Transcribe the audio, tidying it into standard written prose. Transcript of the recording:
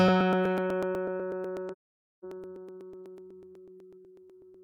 (no speech)